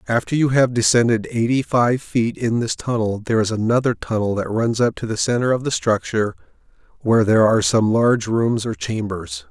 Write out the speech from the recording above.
After you have descended 85 feet in this tunnel, there is another tunnel that runs up to the center of the structure where there are some large rooms or chambers.